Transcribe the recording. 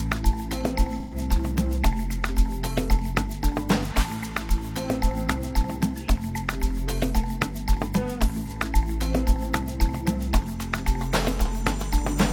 (no speech)